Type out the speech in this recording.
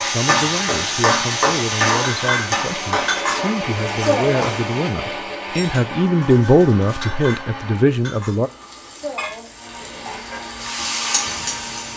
Some of the writers who have come forward on the other side of the question seem to have been aware of the dilemma, and have even been bold enough to hint at the division of the large